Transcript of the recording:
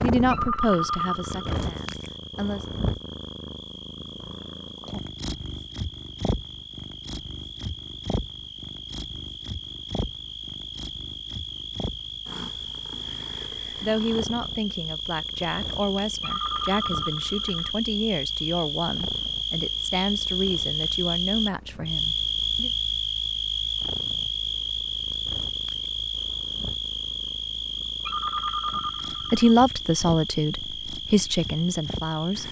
We do not propose to have a second man, unless... Though he was not thinking of Black Jack or Wessner, Jack has been shooting 20 years to your 1, and it stands to reason that you are no match for him. That he loved the solitude, his chickens and flowers,